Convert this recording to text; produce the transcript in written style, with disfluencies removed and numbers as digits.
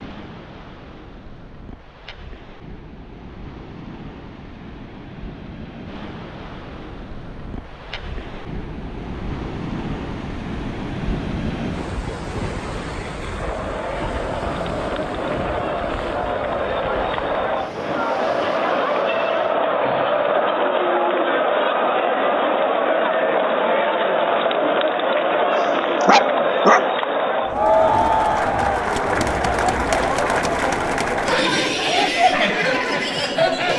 (no speech)